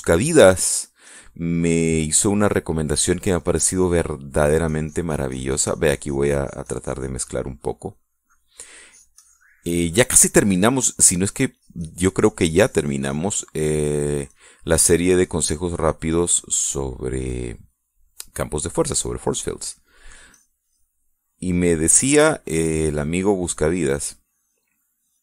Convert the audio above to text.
Cavidas me hizo una recomendación que me ha parecido verdaderamente maravillosa. Ve, aquí voy a tratar de mezclar un poco. Ya casi terminamos, si no es que yo creo que ya terminamos la serie de consejos rápidos sobre campos de fuerza, sobre force fields. Y me decía el amigo Buscavidas